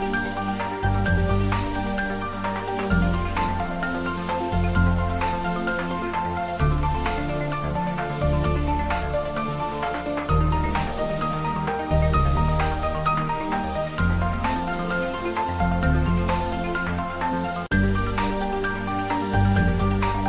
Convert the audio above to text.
(no speech)